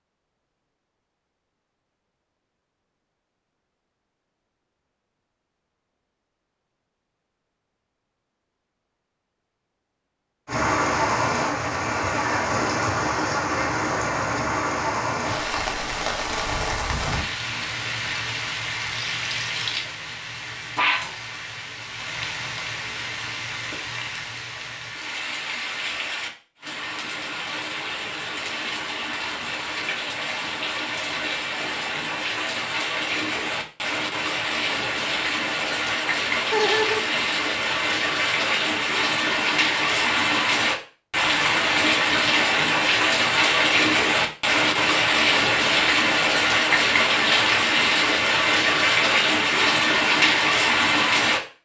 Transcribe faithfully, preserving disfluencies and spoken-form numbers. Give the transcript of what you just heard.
(no speech)